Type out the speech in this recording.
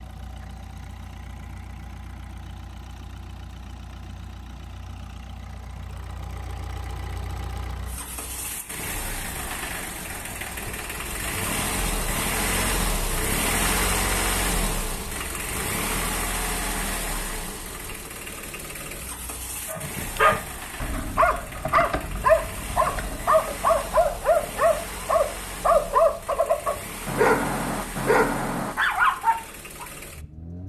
(no speech)